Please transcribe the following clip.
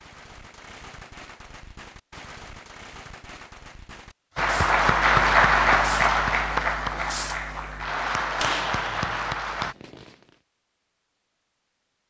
(no speech)